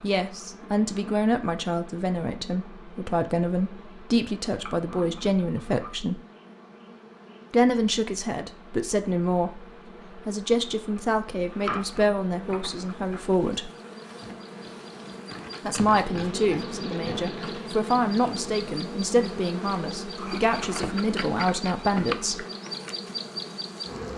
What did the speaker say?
"Yes, and to be grown up, my child, to venerate him," replied Glenarvan, deeply touched by the boy's genuine affection. Glenarvan shook his head, but said no more, as a gesture from Thalcave made them spur on their horses and hurry forward. "That's my opinion too," said the Major, "for if I am not mistaken, instead of being harmless, the Gauchos are formidable out-and-out bandits."